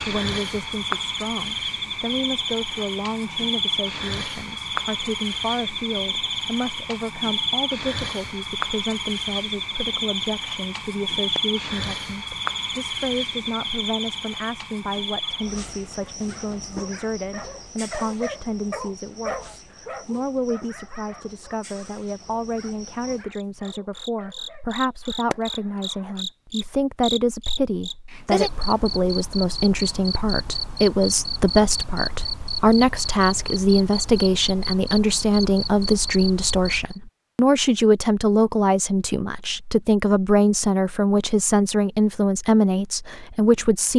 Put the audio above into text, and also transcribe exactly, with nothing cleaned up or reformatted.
When the resistance is strong, then we must go through a long chain of associations, are taken far afield, and must overcome all the difficulties which present themselves as critical objections to the association technique. This phrase does not prevent us from asking by what tendencies such influence is exerted, and upon which tendencies it works. Nor will we be surprised to discover that we have already encountered the dream censor before, perhaps without recognizing him. You think that it is a pity, that it probably was the most interesting part. It was the best part. Our next task is the investigation and the understanding of this dream distortion. Nor should you attempt to localize him too much, to think of a brain center from which his censoring influence emanates, and which would see